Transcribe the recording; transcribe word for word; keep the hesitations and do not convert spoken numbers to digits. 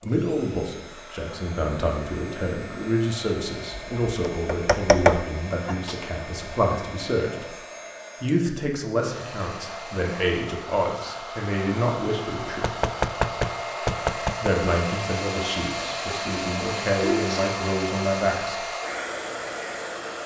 Amid all the bustle, Jackson found time to attend religious services and also ordered every weapon that reached the campus supplies to be searched. Youth takes less account than age of odds, and they did not whisper the truth. Their blankets and rubber suits for sleeping were carried in light rolls on their backs.